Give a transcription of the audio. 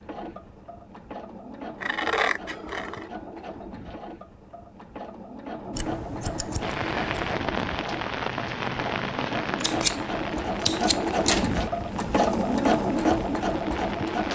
(no speech)